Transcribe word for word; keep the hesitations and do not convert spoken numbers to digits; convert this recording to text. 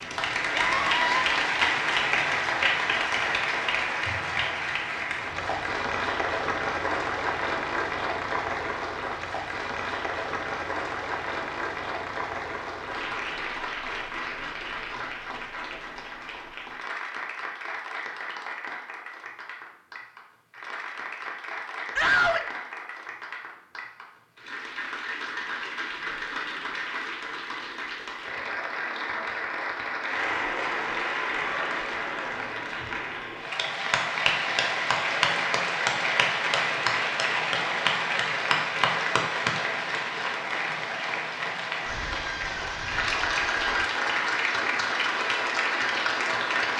(no speech)